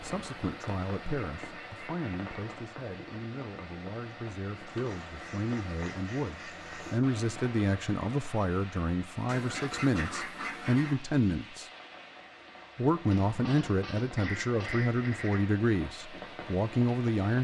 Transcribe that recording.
Subsequent trial at Paris, a fireman placed his head in the middle of a large brazier filled with flaming hay and wood, and resisted the action of the fire during 5 or 6 minutes, and even 10 minutes. Workmen often enter it at a temperature of 340 degrees, walking over the iron